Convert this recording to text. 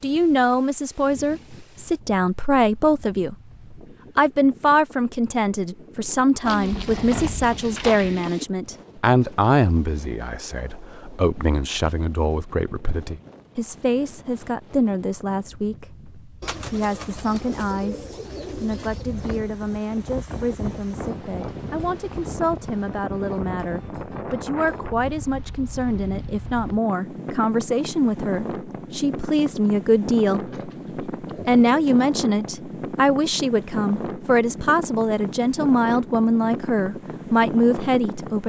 Do you know, Mrs. Poyser? Sit down, pray, both of you. I've been far from contented for some time with Mrs. Satchell's dairy management. And I am busy, I said, opening and shutting a door with great rapidity. His face has got thinner this last week. He has the sunken eyes, the neglected beard of a man just risen from a sickbed. I want to consult him about a little matter, but you are quite as much concerned in it, if not more. Conversation with her. She pleased me a good deal. And now you mention it, I wish she would come, for it is possible that a gentle, mild woman like her might move Hetty to open